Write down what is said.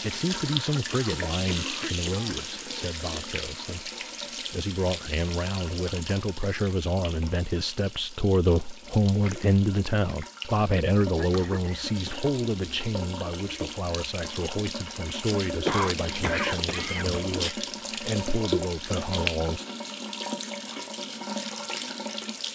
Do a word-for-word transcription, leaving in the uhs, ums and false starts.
It seems to be some frigate lying in the road, said Bob carelessly, as he brought Anne round with a gentle pressure of his arm and bent his steps toward the homeward end of the town. Bob had entered the lower room, seized hold of the chain by which the flour sacks were hoisted from story to story by connection with the mill wheel, and pulled the rope that hung along.